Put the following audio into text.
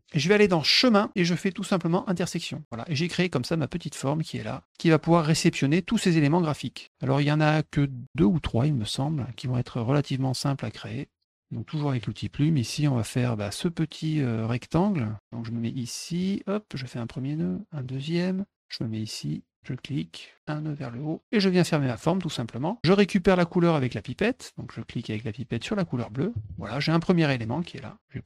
je vais aller dans chemin et je fais tout simplement intersection. Voilà, et j'ai créé comme ça ma petite forme qui est là, qui va pouvoir réceptionner tous ces éléments graphiques. Alors il n'y en a que 2 ou 3, il me semble, qui vont être relativement simples à créer. Donc toujours avec l'outil plume, ici on va faire ce petit rectangle. Donc je me mets ici, hop, je fais un premier nœud, un deuxième, je me mets ici, je clique, un nœud vers le haut, et je viens fermer ma forme tout simplement. Je récupère la couleur avec la pipette, donc je clique avec la pipette sur la couleur bleue. Voilà, j'ai un premier élément qui est là. Je vais